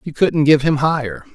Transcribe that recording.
You couldn't give him higher.